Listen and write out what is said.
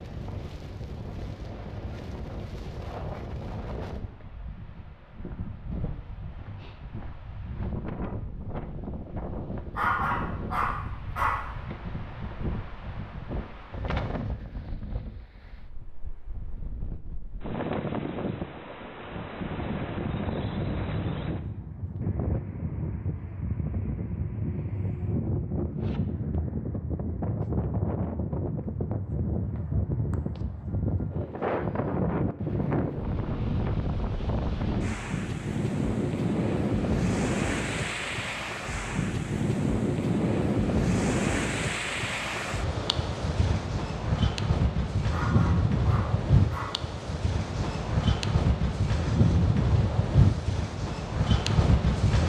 (no speech)